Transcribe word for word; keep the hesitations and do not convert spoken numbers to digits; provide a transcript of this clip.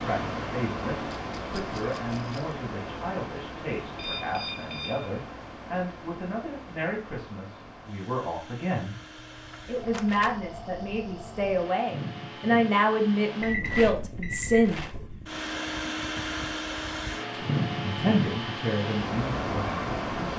attract the favorite, quicker and more to the childish taste, perhaps, than the other, and with another Merry Christmas we were off again. It was madness that made me stay away, and I now admit my guilt and sin. Intending to carry them each to a house, we